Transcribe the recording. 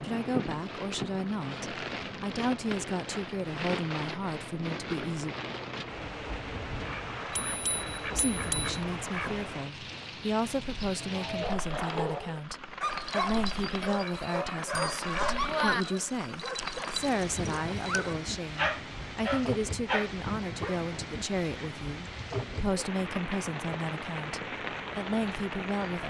Should I go back, or should I not? I doubt he has got too great a hold in my heart for me to be easy. This information makes me fearful. He also proposed to make him peasant on that account. At length he prevailed with Artas in his suit. What would you say? Sir, said I, a little ashamed, I think it is too great an honor to go into the chariot with you. Proposed to make him peasant on that account. At length he prevailed with